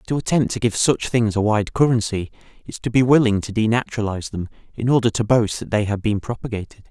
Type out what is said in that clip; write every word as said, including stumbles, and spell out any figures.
To attempt to give such things a wide currency is to be willing to denaturalize them in order to boast that they have been propagated.